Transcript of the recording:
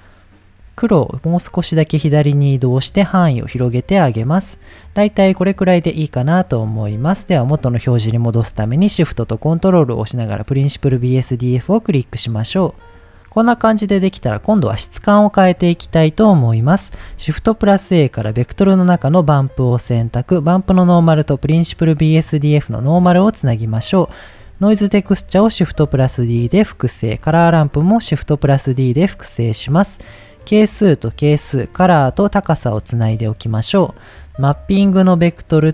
黒をもう少しだけ左に移動して範囲を広げてあげます。だいたいこれくらいでいいかなと思います。では元の表示に戻すためにシフトとコントロールを押しながらプリンシプル BSDF をクリックしましょう。こんな感じでできたら今度は質感を変えていきたいと思います。シフトプラス A からベクトルの中のバンプを選択。バンプのノーマルとプリンシプル BSDF のノーマルをつなぎましょう。ノイズテクスチャをシフトプラス D で複製。カラーランプもシフトプラス D で複製します。係数と係数、カラーと高さをつないでおきましょう。マッピングのベクトル